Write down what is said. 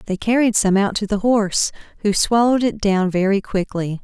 They carried some out to the horse, who swallowed it down very quickly.